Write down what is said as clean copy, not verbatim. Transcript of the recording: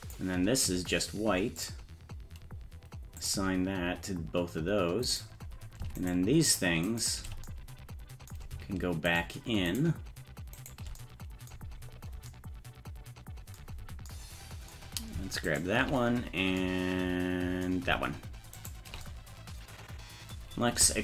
And then this is just white. Assign that to both of those. And then these things can go back in. Let's grab that one and that one. Let's